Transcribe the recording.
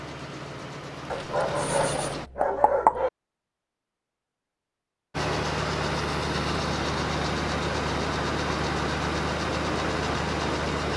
(no speech)